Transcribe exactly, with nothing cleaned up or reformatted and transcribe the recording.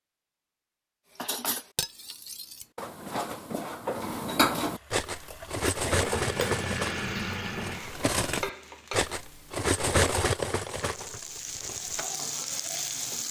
(no speech)